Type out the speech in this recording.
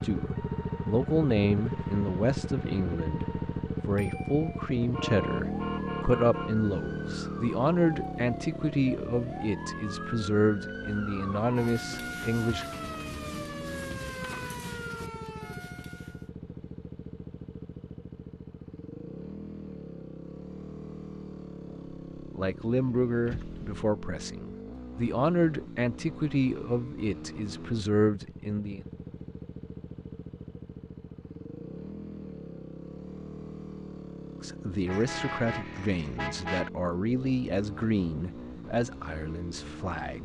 local name in the west of England for a full cream cheddar put up in loaves. The honored antiquity of it is preserved in the anonymous English like Limburger before pressing. The honored antiquity of it is preserved in the aristocratic veins that are really as green as Ireland's flag.